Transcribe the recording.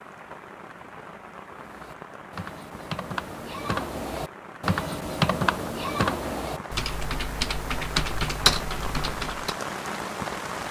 (no speech)